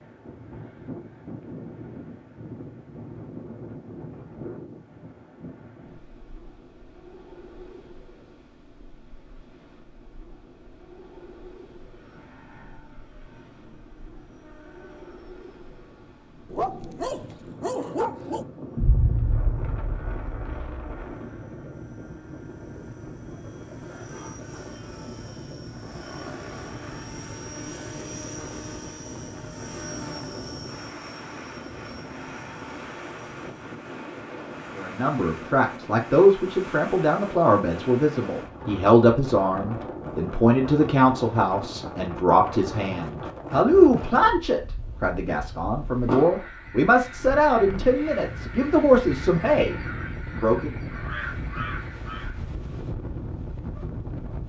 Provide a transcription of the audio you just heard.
A number of tracks like those which had trampled down the flower beds were visible. He held up his arm, then pointed to the council house and dropped his hand. "Halloo, Planchet!" cried the Gascon from the door. "We must set out in 10 minutes. Give the horses some hay." Broken